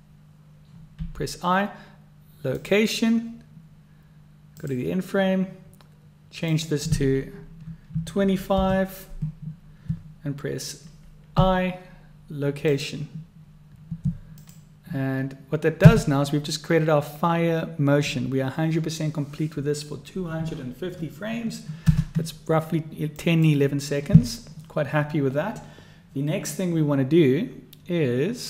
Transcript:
Press I, location, go to the end frame, change this to 25 and press I, location. And what that does now is we've just created our fire motion. We are 100% complete with this for 250 frames. That's roughly 10-11 seconds. Quite happy with that. The next thing we want to do is